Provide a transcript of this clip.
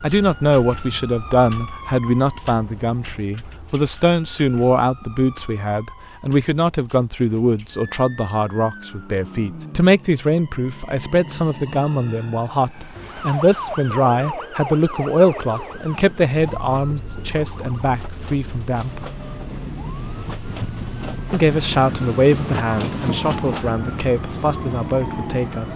I do not know what we should have done had we not found the gum tree, for the stones soon wore out the boots we had, and we could not have gone through the woods or trod the hard rocks with bare feet. To make these rainproof, I spread some of the gum on them while hot, and this, when dry, had the look of oilcloth, and kept the head, arms, chest, and back free from damp. I gave a shout and a wave of the hand, and shot off round the cape as fast as our boat would take us.